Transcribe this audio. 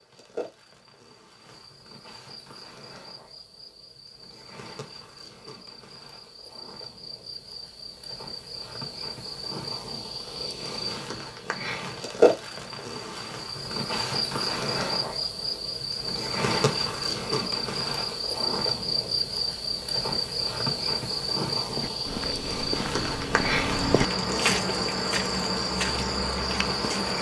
(no speech)